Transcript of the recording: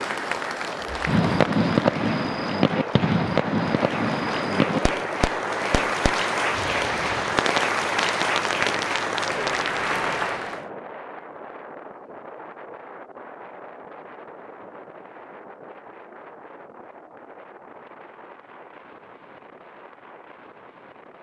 (no speech)